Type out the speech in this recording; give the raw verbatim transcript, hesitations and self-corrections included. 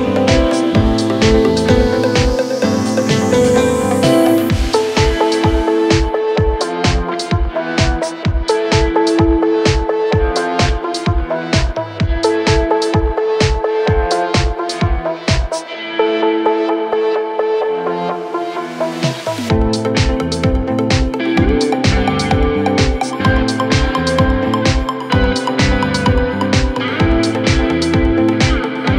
(no speech)